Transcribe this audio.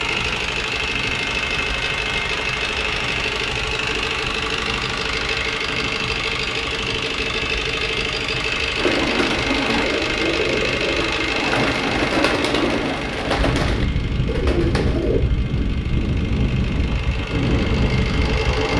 (no speech)